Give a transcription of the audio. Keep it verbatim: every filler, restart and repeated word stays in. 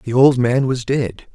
The old man was dead.